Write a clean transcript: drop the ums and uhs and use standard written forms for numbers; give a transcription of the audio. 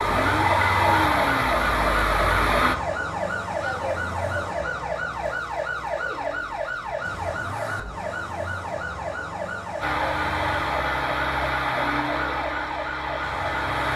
(no speech)